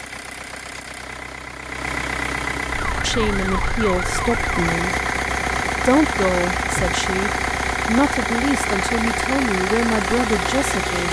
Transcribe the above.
Chain and appeal stopped me. "Don't go," said she. "Not at least until you tell me where my brother Joseph is."